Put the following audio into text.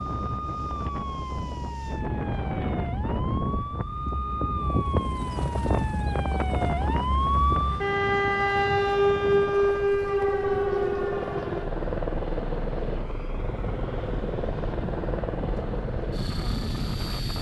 (no speech)